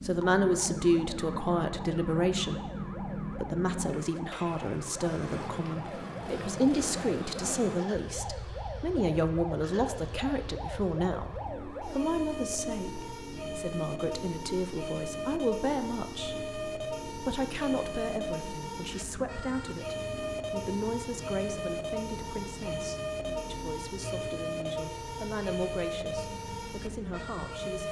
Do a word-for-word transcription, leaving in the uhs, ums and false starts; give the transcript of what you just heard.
So the manner was subdued to a quiet deliberation, but the matter was even harder and sterner than common. It was indiscreet, to say the least. Many a young woman has lost her character before now. For my mother's sake, said Margaret in a tearful voice, I will bear much. But I cannot bear everything. And she swept out of it, with the noiseless grace of an offended princess. Each voice was softer than usual, her manner more gracious, because in her heart she was